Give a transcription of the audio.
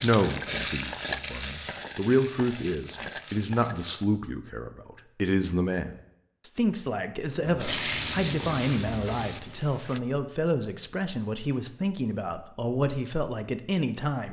No, continues the farmer. The real truth is, it is not the sloop you care about. It is the man. Sphinx-like as ever. I'd defy any man alive to tell from the old fellow's expression what he was thinking about, or what he felt like at any time.